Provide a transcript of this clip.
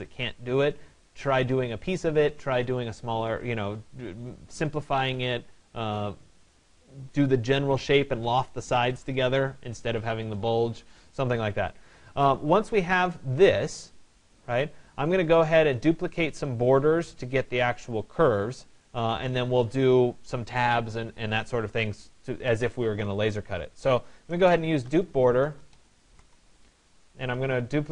can't do it, try doing a piece of it, try doing a smaller, simplifying it, do the general shape and loft the sides together instead of having the bulge, something like that. Once we have this, right, I'm going to go ahead and duplicate some borders to get the actual curves, and then we'll do some tabs and that sort of things as if we were going to laser cut it. So I'm going to go ahead and use dupe border, and I'm going to duplicate